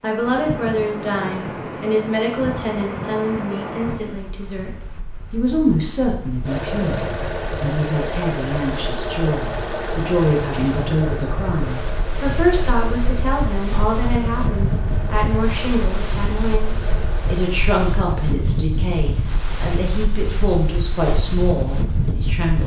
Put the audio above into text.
My beloved brother is dying, and his medical attendant summons me instantly to Zurich. He was almost certain of impunity, and he felt heavy, anxious joy, the joy of having got over the crime. Her first thought was to tell him all that had happened, Patmore Shingle that morning. It had shrunk up in its decay, and the heap it formed was quite small. He trembled.